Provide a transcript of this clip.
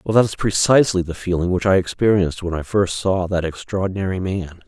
Well, that is precisely the feeling which I experienced when I first saw that extraordinary man.